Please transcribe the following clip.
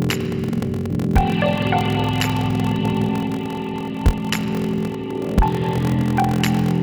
(no speech)